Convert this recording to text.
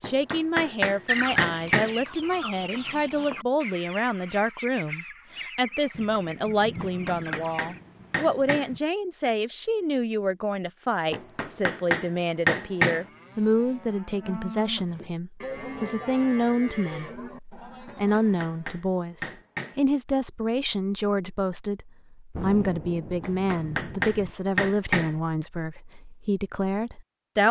Shaking my hair from my eyes, I lifted my head and tried to look boldly around the dark room. At this moment, a light gleamed on the wall. "What would Aunt Jane say if she knew you were going to fight?" Cicely demanded of Peter. The mood that had taken possession of him was a thing known to men and unknown to boys. In his desperation, George boasted, "I'm going to be a big man, the biggest that ever lived here in Winesburg," he declared.